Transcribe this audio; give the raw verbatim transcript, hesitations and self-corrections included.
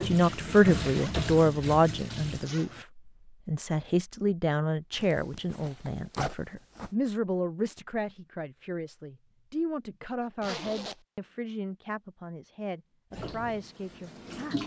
She knocked furtively at the door of a lodging under the roof, and sat hastily down on a chair which an old man offered her. "Miserable aristocrat!" he cried furiously. "Do you want to cut off our heads?" A Phrygian cap upon his head, a cry escaped her. "Ah,